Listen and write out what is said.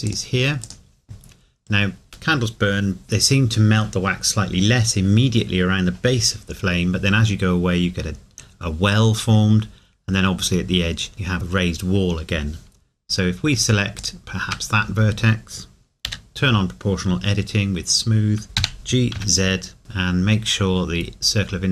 these here. Now candles burn, they seem to melt the wax slightly less immediately around the base of the flame, but then as you go away you get a well formed, and then obviously at the edge you have a raised wall again. So if we select perhaps that vertex, turn on proportional editing with smooth, GZ, and make sure the circle of